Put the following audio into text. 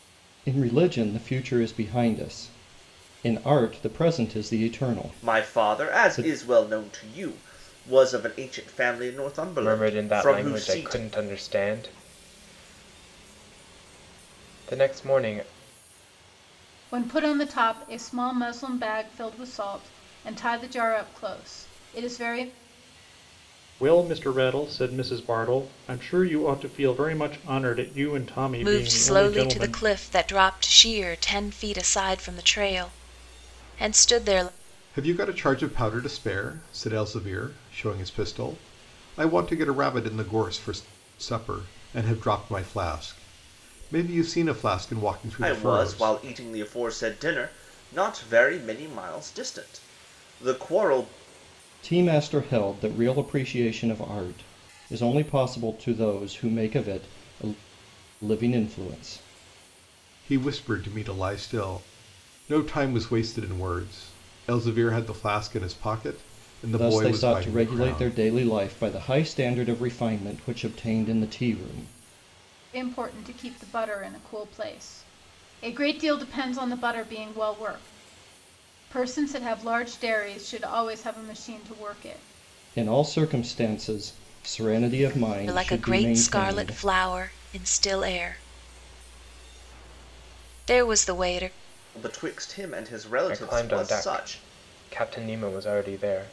In religion the future is behind us. In art the present is the eternal. My father, as is well known to you, was of an ancient family in Northumberland. Murmured in that language I couldn't understand. The next morning, when put on the top a small muslin bag filled with salt, and tie the jar up close. It is very... Well, Mr. Rattle, said Mrs. Bartle, I'm sure you ought to feel very much honored at you and Tommy being moved slowly to the cliff that dropped sheer 10 feet aside from the trail, and stood there. Have you got a charge of powder to spare? Said Elzevir, showing his pistol. I want to get a rabbit in the gorse for supper, and have dropped my flask. Maybe you've seen a flask in walking through the furrows. I was, while eating the aforesaid dinner, not very many miles distant. The quarrel... Tea Master held that real appreciation of art is only possible to those who make of it a living influence. He whispered to me to lie still. No time was wasted in words. Elzevir had the flask in his pocket, and the boy was biting the crown. Thus they sought to regulate their daily life by the high standard of refinement which obtained in the tea room. Important to keep the butter in a cool place. A great deal depends on the butter being well worked. Persons that have large dairies should always have a machine to work it. In all circumstances, serenity of mind should be maintained. Like a great scarlet flower in still air. There was the waiter. Betwixt him and his relatives was such. Captain Nemo was already there.